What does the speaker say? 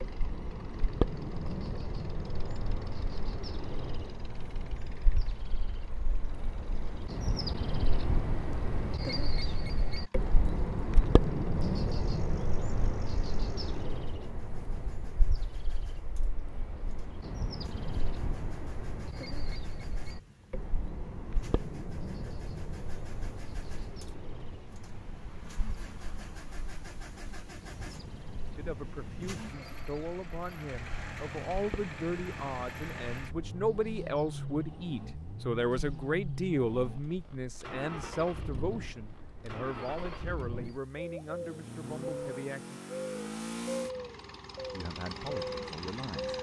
Of a profusion stole upon him of all the dirty odds and ends which nobody else would eat. So there was a great deal of meekness and self-devotion in her voluntarily remaining under Mr. Bumblekeviak. You have had politics on your mind.